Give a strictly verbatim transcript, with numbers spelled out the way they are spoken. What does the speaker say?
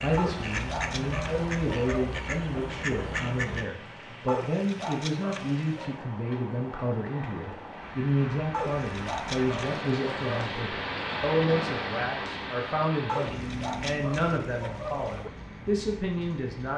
By this means, we totally avoided any mixture of common air. But then it was not easy to convey the gunpowder into it in the exact quantity that was requisite for our purpose. Elements of wax are found in honey, and none of them in pollen. This opinion does not